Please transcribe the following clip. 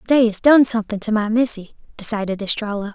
They has done something to my missy, decided Estrella.